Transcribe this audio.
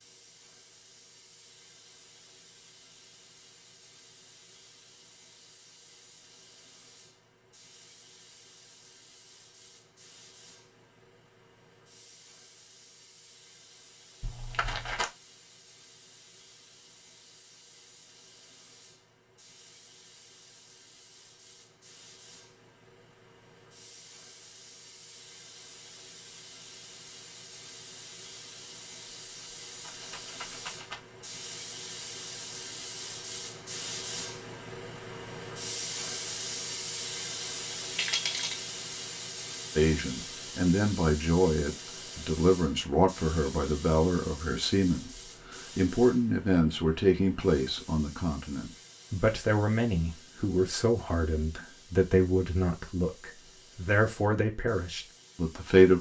Invasion, and then by joy at deliverance wrought for her by the valor of her seamen. Important events were taking place on the continent. But there were many who were so hardened that they would not look. Therefore they perished. Let the fate of